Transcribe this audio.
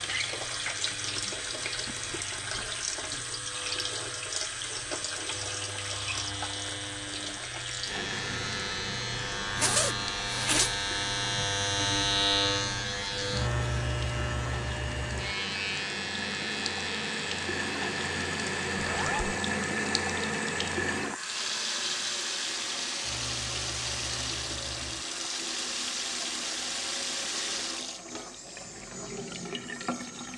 (no speech)